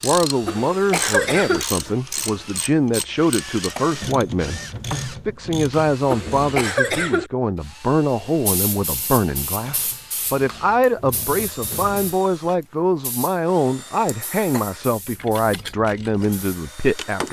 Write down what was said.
Warrigal's mother or aunt or something was the djinn that showed it to the first white men, fixing his eyes on Father as if he was going to burn a hole in him with a burning glass. But if I'd a brace of fine boys like those of my own, I'd hang myself before I'd drag them into the pit after